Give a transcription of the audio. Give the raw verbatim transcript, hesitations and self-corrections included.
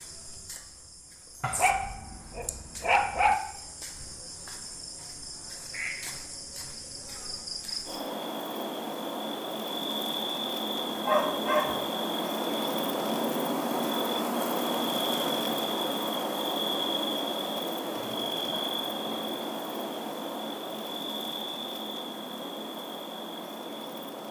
(no speech)